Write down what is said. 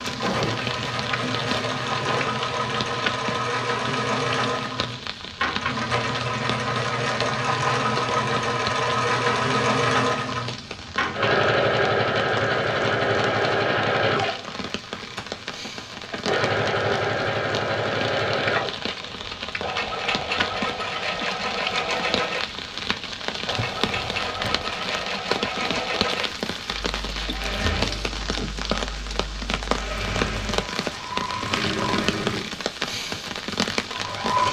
(no speech)